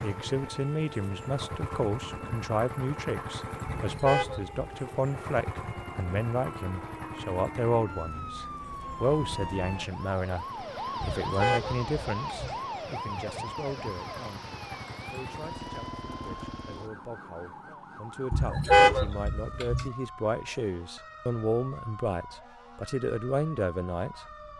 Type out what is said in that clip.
The exhibiting mediums must, of course, contrive new tricks, as fast as Dr. Von Vleck and men like him show up their old ones. Well, said the ancient mariner, if it won't make any difference, we can just as well do it, can't we? So he tried to jump from the bridge over a bog hole onto a tub that he might not dirty his bright shoes. It was warm and bright, but it had rained overnight,